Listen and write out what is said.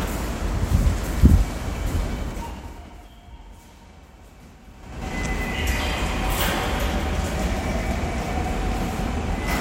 (no speech)